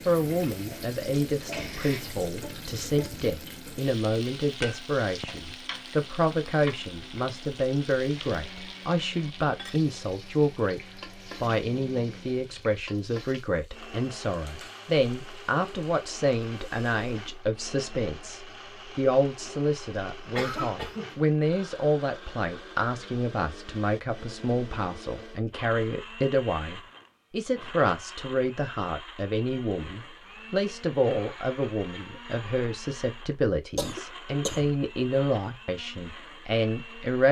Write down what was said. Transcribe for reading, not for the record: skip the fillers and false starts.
for a woman of Edith's principle to seek death in a moment of desperation. The provocation must have been very great. I should but insult your grief by any lengthy expressions of regret and sorrow. Then, after what seemed an age of suspense, the old solicitor went on. When there's all that plate asking of us to make up a small parcel and carry it away, is it for us to read the heart of any woman, least of all of a woman of her susceptibilities and keen indignation and